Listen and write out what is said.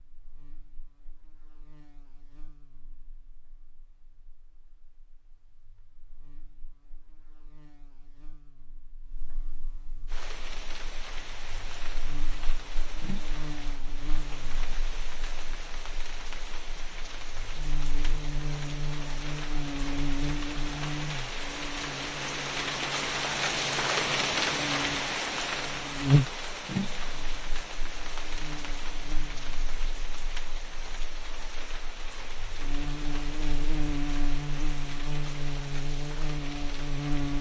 (no speech)